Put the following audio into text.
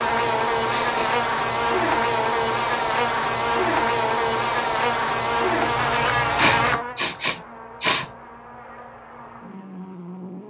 (no speech)